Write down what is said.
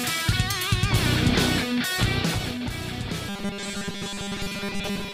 (no speech)